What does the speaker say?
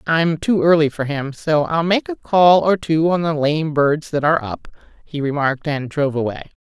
I'm too early for him, so I'll make a call or two on the lame birds that are up," he remarked, and drove away.